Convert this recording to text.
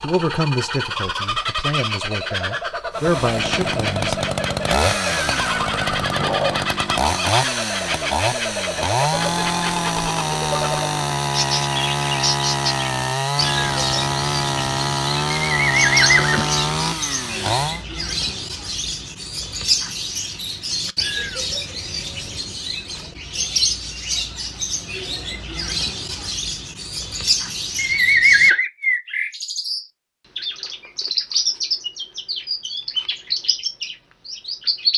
To overcome this difficulty, a plan was worked out whereby shipowners